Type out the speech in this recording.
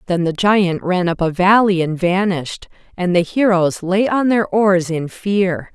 Then the giant ran up a valley and vanished, and the heroes lay on their oars in fear.